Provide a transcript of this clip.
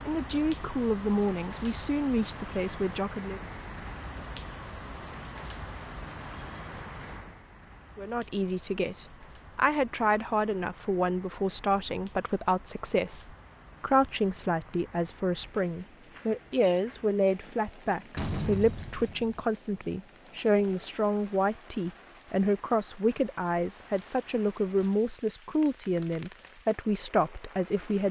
In the dewy cool of the mornings, we soon reached the place where Jock had lived. Were not easy to get. I had tried hard enough for one before starting, but without success. Crouching slightly as for a spring, her ears were laid flat back, her lips twitching constantly, showing the strong white teeth, and her cross wicked eyes had such a look of remorseless cruelty in them that we stopped as if we had